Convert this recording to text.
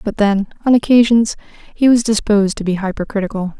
but then, on occasions, he was disposed to be hypercritical.